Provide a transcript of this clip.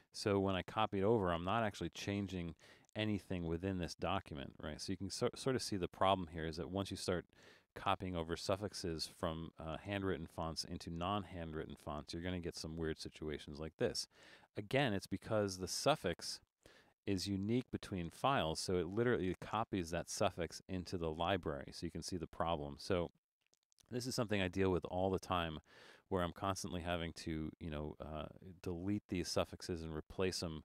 So when I copy it over, I'm not actually changing anything within this document, right? So you can sort of see the problem here is that once you start copying over suffixes from handwritten fonts into non-handwritten fonts, you're going to get some weird situations like this. Again, it's because the suffix is unique between files, so it literally copies that suffix into the library, so you can see the problem. So this is something I deal with all the time, where I'm constantly having to, delete these suffixes and replace them